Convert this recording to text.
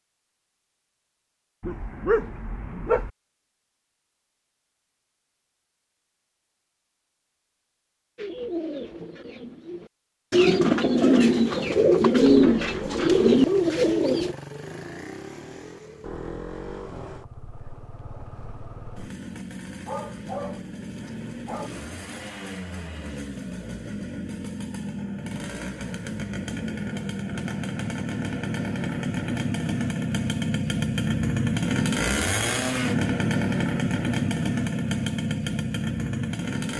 (no speech)